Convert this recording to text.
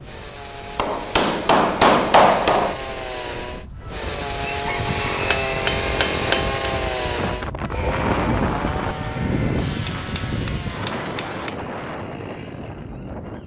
(no speech)